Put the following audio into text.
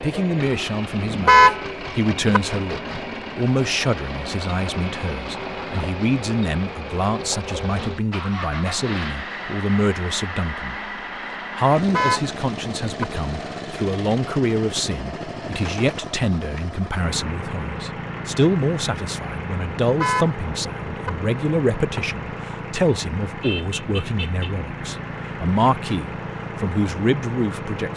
Picking the meerschaum from his mouth, he returns her look, almost shuddering as his eyes meet hers, and he reads in them a glance such as might have been given by Messalina or the murderess of Duncan. Hardened as his conscience has become through a long career of sin, it is yet tender in comparison with hers, still more satisfied when a dull thumping sound in regular repetition tells him of oars working in their rowlocks, a marquee from whose ribbed roof projects